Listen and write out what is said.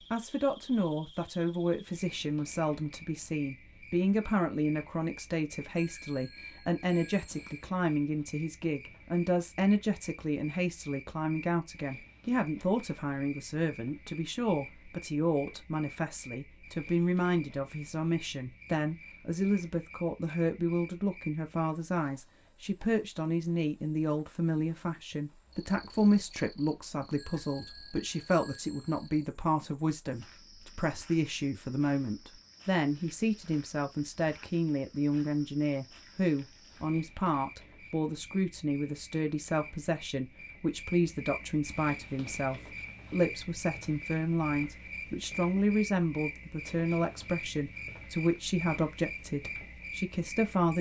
As for Dr. North, that overworked physician was seldom to be seen, being apparently in a chronic state of hastily and energetically climbing into his gig, and as energetically and hastily climbing out again. He hadn't thought of hiring a servant, to be sure, but he ought, manifestly, to have been reminded of his omission. Then, as Elizabeth caught the hurt, bewildered look in her father's eyes, she perched on his knee in the old familiar fashion. The tactful Miss Tripp looked sadly puzzled, but she felt that it would not be the part of wisdom to press the issue for the moment. Then he seated himself and stared keenly at the young engineer, who, on his part, bore the scrutiny with a sturdy self-possession which pleased the doctor in spite of himself. Lips were set in firm lines, which strongly resembled the paternal expression to which she had objected. She kissed her father